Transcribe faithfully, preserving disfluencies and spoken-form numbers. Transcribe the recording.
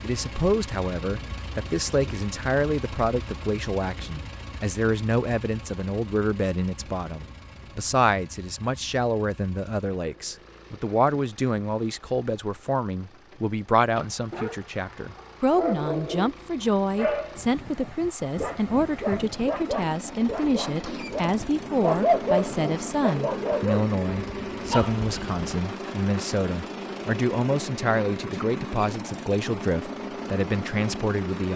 It is supposed, however, that this lake is entirely the product of glacial action, as there is no evidence of an old riverbed in its bottom. Besides, it is much shallower than the other lakes. What the water was doing while these coal beds were forming will be brought out in some future chapter. Grognon jumped for joy, sent for the princess, and ordered her to take her task and finish it, as before, by set of sun. In Illinois, southern Wisconsin, and Minnesota are due almost entirely to the great deposits of glacial drift that have been transported with the